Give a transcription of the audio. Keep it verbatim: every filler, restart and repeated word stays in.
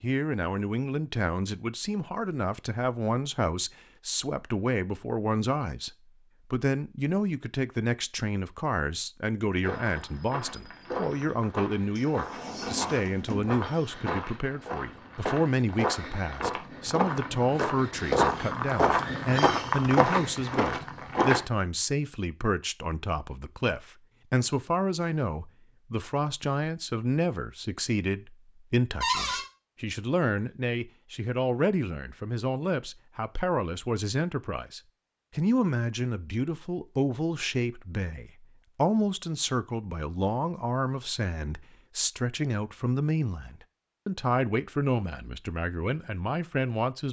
Here in our New England towns it would seem hard enough to have one's house swept away before one's eyes. But then, you know, you could take the next train of cars and go to your aunt in Boston, or your uncle in New York, to stay until a new house could be prepared for you. Before many weeks have passed, some of the tall fir trees are cut down, and a new house is built, this time safely perched on top of the cliff. And so far as I know, the frost giants have never succeeded in touching it. She should learn, nay, she had already learned from his own lips, how perilous was his enterprise. Can you imagine a beautiful oval-shaped bay, almost encircled by a long arm of sand stretching out from the mainland? And tide wait for no man, Mister Magruin, and my friend wants his